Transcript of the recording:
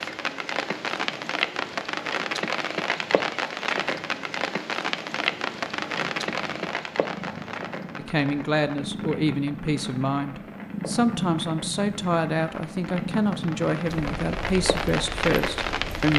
Came in gladness or even in peace of mind. Sometimes I'm so tired out I think I cannot enjoy heaven without a piece of rest first.